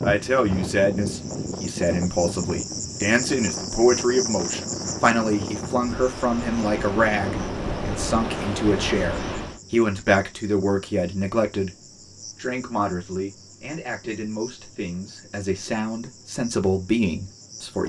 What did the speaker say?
I tell you, Sadness, he said impulsively, dancing is the poetry of motion. Finally, he flung her from him like a rag and sunk into a chair. He went back to the work he had neglected, drank moderately, and acted in most things as a sound, sensible being. For